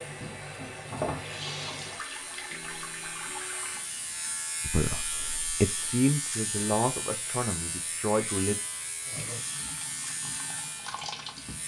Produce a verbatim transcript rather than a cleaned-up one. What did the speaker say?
It seems that the laws of astronomy destroyed religion.